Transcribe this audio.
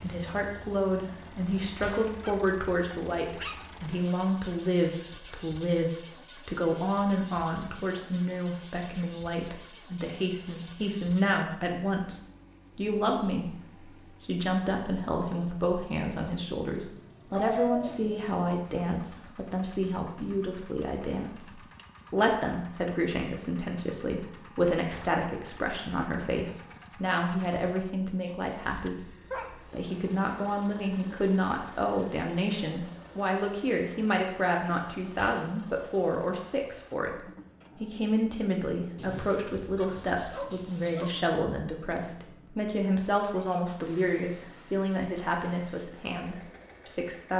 and his heart glowed, and he struggled forward towards the light, and he longed to live, to go on towards the new beckoning light, and to hasten now, at once. Do you love me? She jumped up and held him with both hands on his shoulders. Let everyone see how I dance. Let them see how beautifully I dance. Let them, said Grushenka sententiously, with an ecstatic expression on her face. Now he had everything to make life happy. But he could not go on living, he could not. Oh, damnation. Why, look here, he might have grabbed not 2,000, but 4 or 6 for it. He came in timidly, approached with little steps, looking very disheveled and depressed. Mitya himself was almost delirious, feeling that his happiness was at hand. 6,000.